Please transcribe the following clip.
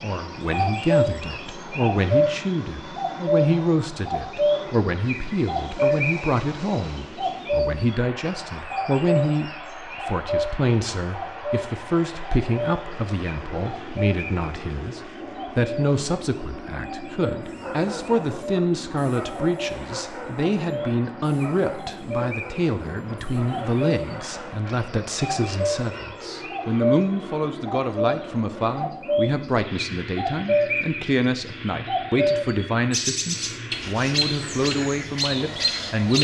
or when he gathered it, or when he chewed it, or when he roasted it, or when he peeled, or when he brought it home, or when he digested, or when he... For 'tis plain, sir, if the first picking up of the apple made it not his, that no subsequent act could. As for the thin scarlet breeches, they had been unripped by the tailor between the legs, and left at 6s and 7s. When the moon follows the god of light from afar, we have brightness in the daytime and clearness at night. Waited for divine assistance, wine would have flowed away from my lips, and women